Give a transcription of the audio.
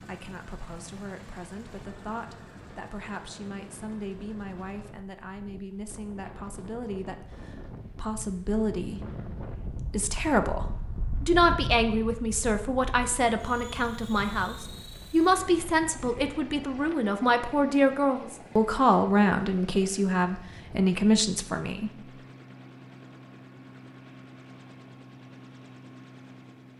I cannot propose to her at present, but the thought that perhaps she might someday be my wife and that I may be missing that possibility is terrible. Do not be angry with me, sir, for what I said upon account of my house. You must be sensible it would be the ruin of my poor dear girls. We'll call round in case you have any commissions for me.